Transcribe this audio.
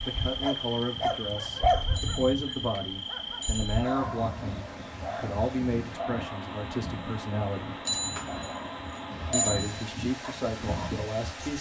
the cut and color of the dress, the poise of the body, and the manner of walking could all be made expressions of artistic personality. Invited his chief disciple to get a last piece